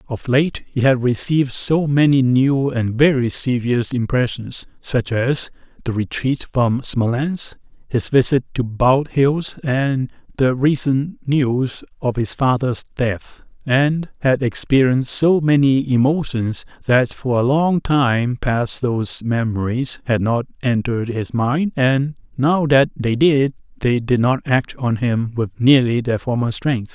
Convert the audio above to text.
Of late, he had received so many new and very serious impressions, such as the retreat from Smolensk, his visit to Bald Hills, and the recent news of his father's death, and had experienced so many emotions that for a long time past those memories had not entered his mind, and now that they did not act on him with nearly their former strength.